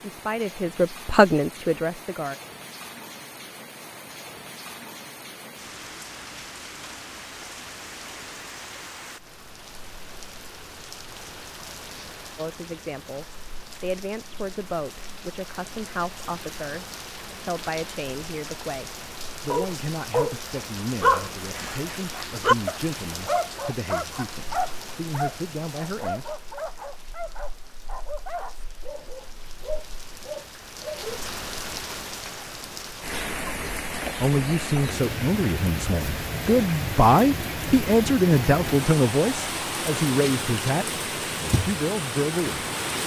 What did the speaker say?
in spite of his repugnance to address the guard. Follows his example. They advanced towards a boat, which a custom-house officer held by a chain near the quay. But one cannot help expecting men who have the reputation of being gentlemen to behave decently. Seeing her sit down by her aunt, only you seemed so angry at him this morning. Goodbye, he answered in a doubtful tone of voice as he raised his hat. The two girls drove away.